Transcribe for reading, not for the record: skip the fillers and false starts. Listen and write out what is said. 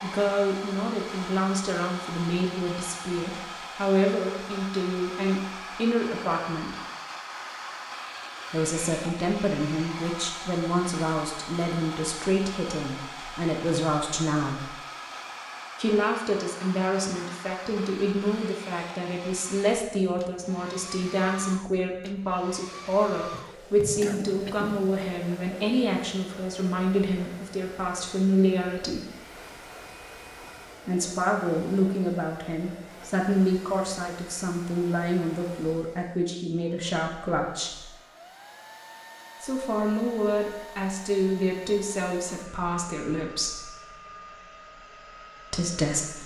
girl, like glanced around for the maid who had disappeared. However, into an inner apartment. There was a certain temper in him which, when once roused, led him to straight hitting, and it was roused now. He laughed at his embarrassment, affecting to ignore the fact that it was less the author's modesty than some queer impulse of horror which seemed to come over him when any action of hers reminded him of their past familiarity. And Spargo, looking about him, suddenly caught sight of something lying on the floor, at which he made a sharp clutch. So far, no word as to their two selves had passed their lips. "'Tis death,"